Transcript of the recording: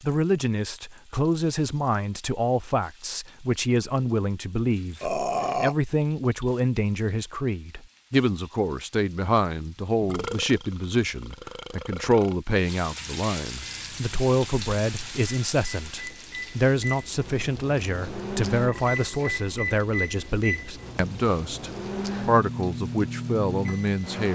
The religionist closes his mind to all facts which he is unwilling to believe, everything which will endanger his creed. Gibbons, of course, stayed behind to hold the ship in position and control the paying out of the line. The toil for bread is incessant. There is not sufficient leisure to verify the sources of their religious beliefs. Dust, particles of which fell on the men's hair.